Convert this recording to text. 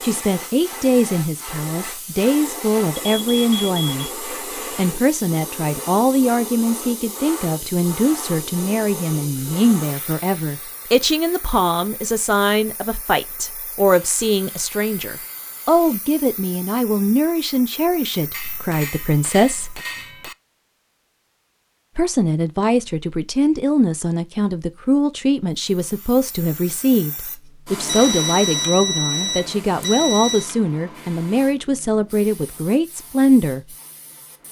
She spent 8 days in his palace, days full of every enjoyment, and Percinet tried all the arguments he could think of to induce her to marry him and remain there forever. Itching in the palm is a sign of a fight, or of seeing a stranger. "Oh, give it me, and I will nourish and cherish it," cried the princess. Percinet advised her to pretend illness on account of the cruel treatment she was supposed to have received, which so delighted Grognon that she got well all the sooner, and the marriage was celebrated with great splendor.